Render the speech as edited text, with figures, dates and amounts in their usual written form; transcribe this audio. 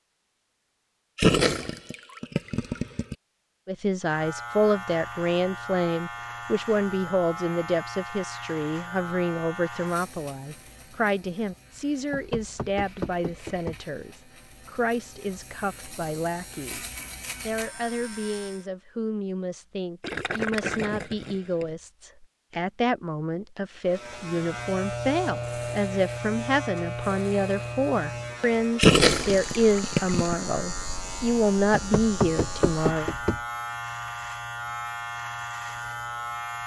With his eyes full of that grand flame which one beholds in the depths of history hovering over Thermopylae, cried to him, "Caesar is stabbed by the senators. Christ is cuffed by lackeys. There are other beings of whom you must think. You must not be egoists." At that moment, a fifth uniform fell, as if from heaven upon the other four. Friends, there is a morrow. You will not be here tomorrow.